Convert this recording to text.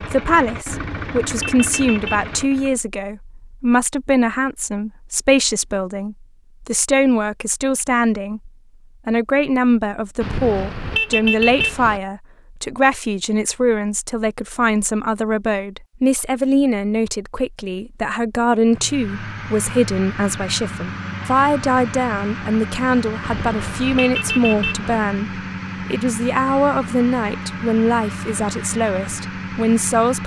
The palace, which was consumed about 2 years ago, must have been a handsome, spacious building. The stonework is still standing, and a great number of the poor, during the late fire, took refuge in its ruins till they could find some other abode. Miss Evelina noted quickly that her garden too was hidden as by chiffon. Fire died down, and the candle had but a few minutes more to burn. It was the hour of the night when life is at its lowest, when souls